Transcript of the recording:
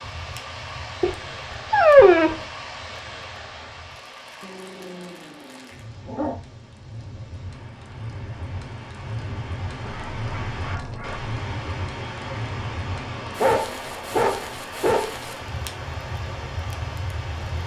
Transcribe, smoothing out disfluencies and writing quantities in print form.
(no speech)